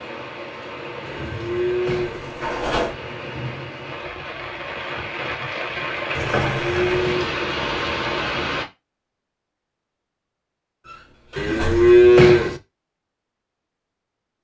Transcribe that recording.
(no speech)